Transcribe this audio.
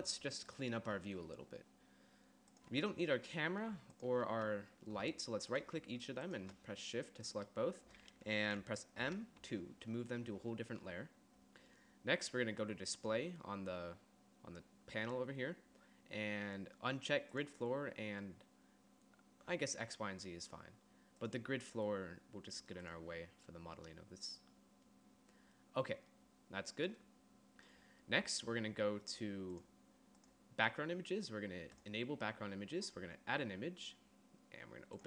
Let's just clean up our view a little bit. We don't need our camera or our light, so let's right-click each of them and press Shift to select both, and press M2 to move them to a whole different layer. Next, we're going to go to Display on the panel over here, and uncheck Grid Floor, and I guess X, Y, and Z is fine. But the grid floor will just get in our way for the modeling of this. Okay, that's good. Next, we're going to go to background images. We're going to enable background images. We're going to add an image, and we're going to open